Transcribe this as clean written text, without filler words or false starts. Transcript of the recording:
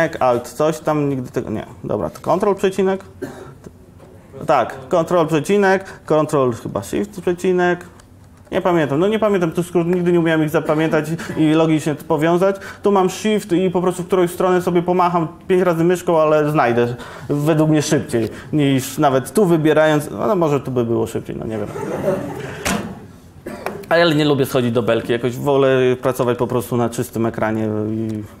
alt coś tam, nigdy tego nie. Dobra, to Ctrl przecinek. Tak, Ctrl przecinek, Ctrl chyba Shift przecinek. Nie pamiętam, no nie pamiętam, to skrót, nigdy nie umiałem ich zapamiętać i logicznie to powiązać. Tu mam Shift i po prostu w którąś stronę sobie pomacham 5 razy myszką, ale znajdę według mnie szybciej niż nawet tu wybierając, no może tu by było szybciej, no nie wiem. Ale nie lubię schodzić do belki, jakoś wolę pracować po prostu na czystym ekranie i